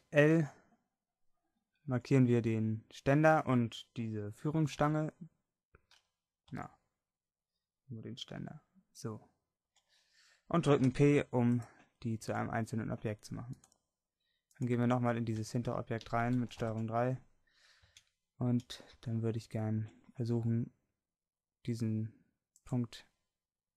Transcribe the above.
L markieren wir den Ständer und diese Führungsstange. Nur den Ständer. So. Und drücken P, um die zu einem einzelnen Objekt zu machen. Dann gehen wir nochmal in dieses Hinterobjekt rein mit STRG 3. Und dann würde ich gern versuchen, diesen Punkt